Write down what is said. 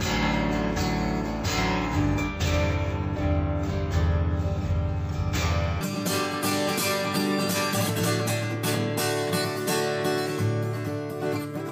(no speech)